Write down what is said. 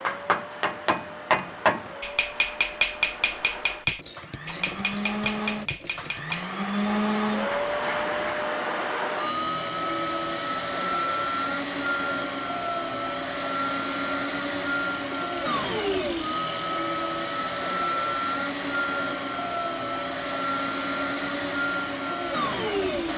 (no speech)